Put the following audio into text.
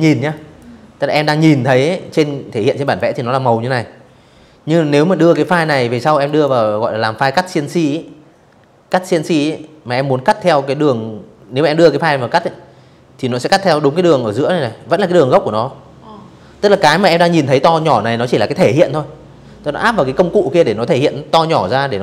Nhìn nhá, tức là em đang nhìn thấy ấy, thể hiện trên bản vẽ thì nó là màu như này. Nhưng nếu mà đưa cái file này về sau em đưa vào gọi là làm file cắt CNC ấy, cắt CNC ấy, mà em muốn cắt theo cái đường, nếu mà em đưa cái file vào cắt ấy, thì nó sẽ cắt theo đúng cái đường ở giữa này này, vẫn là cái đường gốc của nó. Tức là cái mà em đang nhìn thấy to nhỏ này nó chỉ là cái thể hiện thôi. Tôi đã áp vào cái công cụ kia để nó thể hiện to nhỏ ra để